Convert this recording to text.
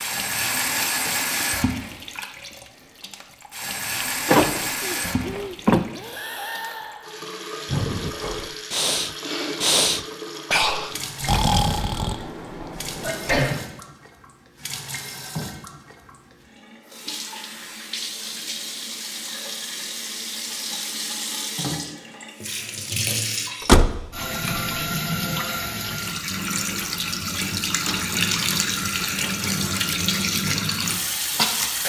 (no speech)